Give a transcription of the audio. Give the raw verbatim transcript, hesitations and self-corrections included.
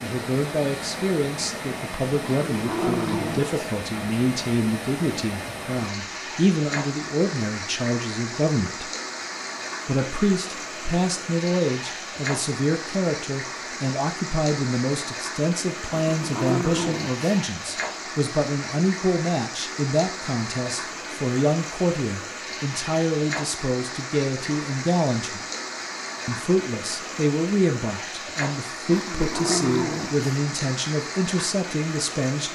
have learned by experience that the public revenue proved with difficulty maintain the dignity of the crown, even under the ordinary charges of government. But a priest, past middle age, of a severe character, and occupied in the most extensive plans of ambition or vengeance, was but an unequal match in that contest for a young courtier entirely disposed to gaiety and gallantry. And fruitless, they were re-embarked, and the fleet put to sea with an intention of intercepting the Spanish